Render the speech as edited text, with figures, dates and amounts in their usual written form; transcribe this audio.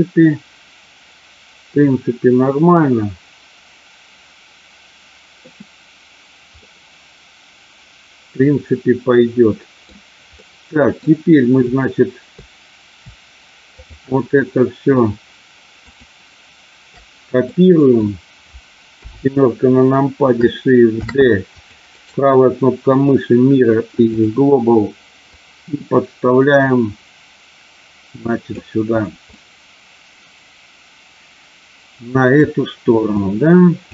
В принципе нормально. В принципе пойдет. Так, теперь мы, значит, вот это все копируем. Семерка на нампаде, Shift D, правая кнопка мыши, Mirror из Global, и подставляем, значит, сюда, на эту сторону, да.